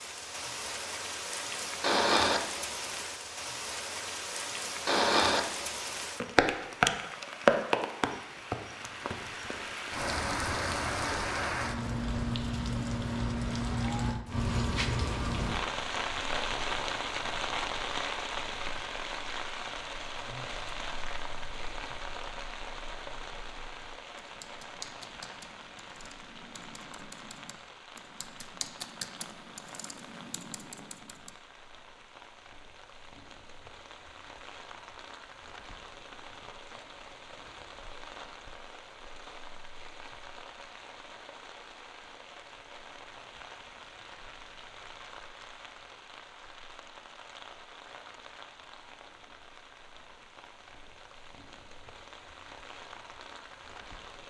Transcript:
(no speech)